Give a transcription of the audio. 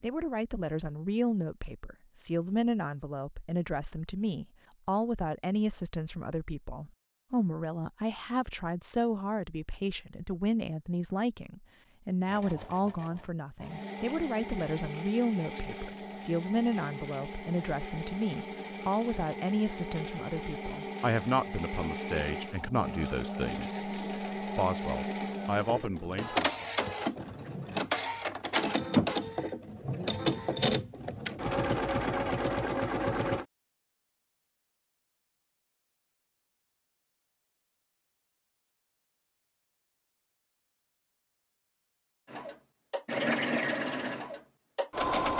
They were to write the letters on real note paper, seal them in an envelope, and address them to me, all without any assistance from other people. Oh, Marilla, I have tried so hard to be patient and to win Anthony's liking, and now it has all gone for nothing. They were to write the letters on real note paper, seal them in an envelope, and address them to me, all without any assistance from other people. I have not been upon the stage and could not do those things. Boswell, I have often blamed